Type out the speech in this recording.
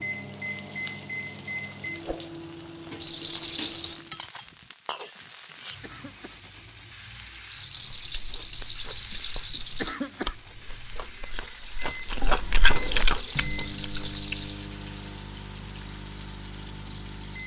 (no speech)